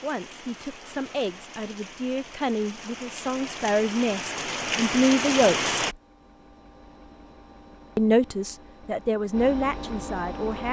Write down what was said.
Once he took some eggs out of a dear cunning little song sparrow's nest and blew the yolks. He noticed that there was no latch inside or handle.